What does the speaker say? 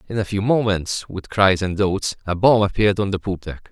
In a few moments, with cries and oaths, a bomb appeared on the poop deck.